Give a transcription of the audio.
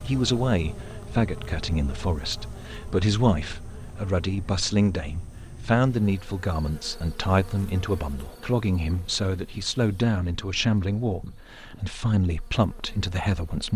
He was away, faggot-cutting in the forest, but his wife, a ruddy, bustling dame, found the needful garments and tied them into a bundle, clogging him so that he slowed down into a shambling walk and finally plumped into the heather once more.